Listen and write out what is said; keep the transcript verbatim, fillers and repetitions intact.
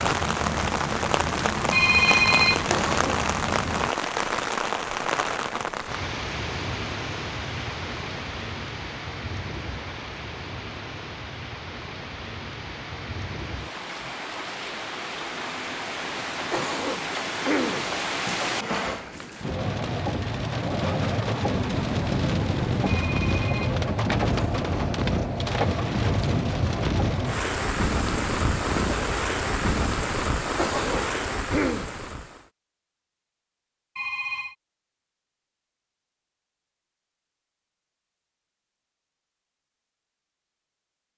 (no speech)